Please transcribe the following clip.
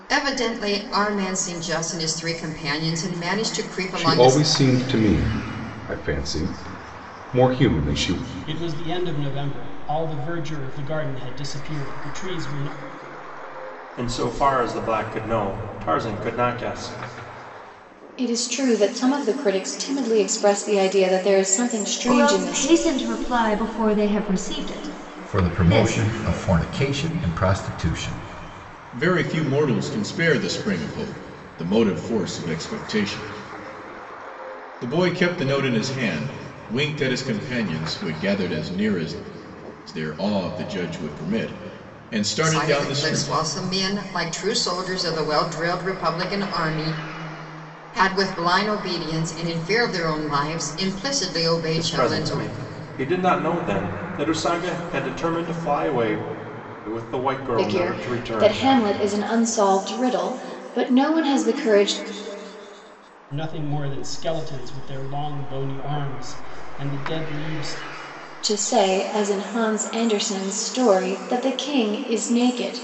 Evidently, our man seen Just and his 3 companions and managed to creep along. She always seemed to me, I fancy, more human than she was. It was the end of November. All the verdure of the garden had disappeared. The trees were... And so far as the Black could know, Tarzan could not guess. It is true that some of the critics timidly express the idea that there is something strange in this. Hasten to reply before they have received it. For the promotion of fornication and prostitution. Very few mortals can spare the spring of hope, the motive force of expectation. The boy kept the note in his hand, winked at his companions who had gathered as near as their awe of the judge would permit, and started down the street. While some men, like true soldiers of the well-drilled Republican Army, had with blind obedience and in fear of their own lives, implicitly obeyed Chauvelin's order. He did not know then that Usanga had determined to fly away with the white girl never to return. That Hamlet is an unsolved riddle, but no one has the courage. Nothing more than skeletons with their long bony arms and the dead leaves. To say, as in Hans Andersen's story, that the king is naked.